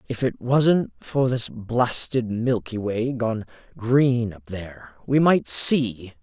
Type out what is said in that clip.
If it wasn't for this blasted Milky Way gone green up there, we might see